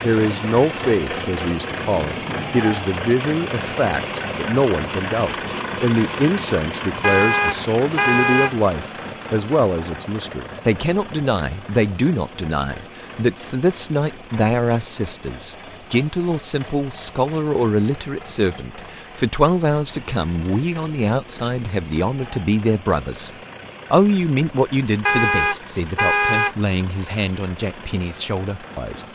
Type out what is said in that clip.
There is no faith, as we used to call it. It is the vision of facts that no one can doubt. And the incense declares the sole divinity of life, as well as its mystery. They cannot deny, they do not deny, that for this night they are our sisters, gentle or simple, scholar or illiterate servant. For 12 hours to come, we on the outside have the honour to be their brothers. Oh, you meant what you did for the best, said the doctor, laying his hand on Jack Penny's shoulder.